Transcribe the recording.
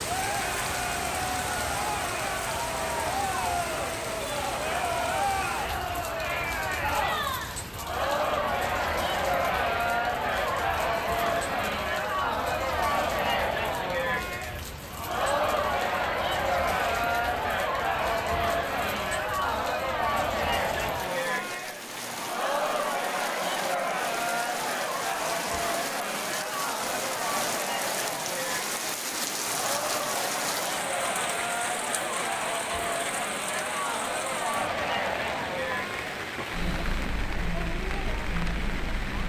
(no speech)